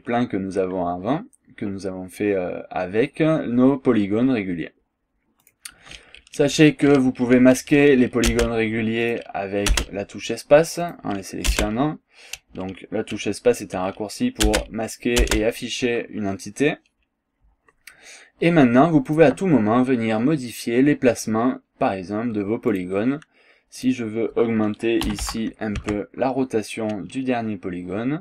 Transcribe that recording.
plan que nous avons avant, que nous avons fait avec nos polygones réguliers. Sachez que vous pouvez masquer les polygones réguliers avec la touche espace en les sélectionnant. Donc la touche espace est un raccourci pour masquer et afficher une entité. Et maintenant, vous pouvez à tout moment venir modifier les placements, par exemple, de vos polygones. Si je veux augmenter ici un peu la rotation du dernier polygone,